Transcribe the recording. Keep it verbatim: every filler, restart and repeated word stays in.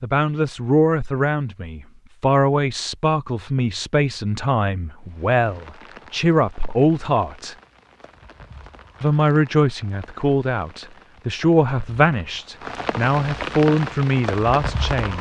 The boundless roareth around me, far away sparkle for me space and time. Well, cheer up, old heart. For my rejoicing hath called out, the shore hath vanished, now hath fallen from me the last chain.